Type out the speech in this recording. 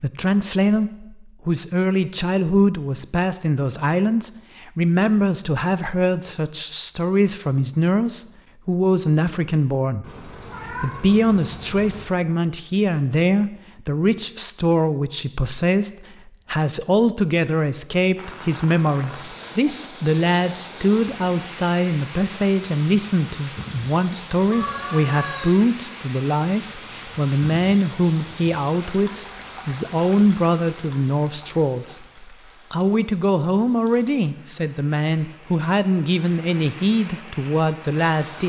The translator, whose early childhood was passed in those islands, remembers to have heard such stories from his nurse, who was an African-born. But beyond a stray fragment here and there, the rich store which she possessed has altogether escaped his memory. This the lad stood outside in the passage and listened to. In one story, we have Boots to the life, while the man whom he outwits his own brother to the North strolls. "Are we to go home already?" said the man, who hadn't given any heed to what the lad did.